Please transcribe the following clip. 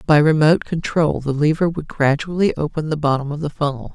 By remote control, the lever would gradually open the bottom of the funnel.